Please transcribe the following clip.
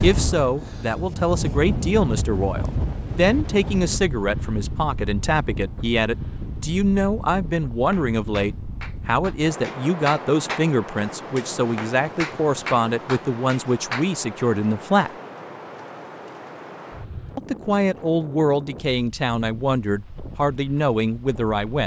If so, that will tell us a great deal, Mr. Royal." Then, taking a cigarette from his pocket and tapping it, he added, "Do you know, I've been wondering of late how it is that you got those fingerprints which so exactly corresponded with the ones which we secured in the flat. About the quiet old world decaying town I wandered, hardly knowing whither I went.